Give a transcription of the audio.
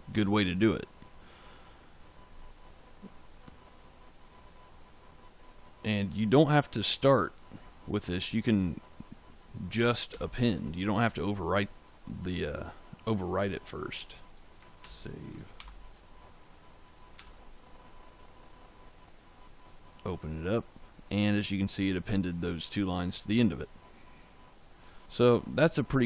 good way to do it. And you don't have to start with this. You can just append. You don't have to overwrite it first. Save. Open it up, and as you can see, it appended those 2 lines to the end of it. So that's a pretty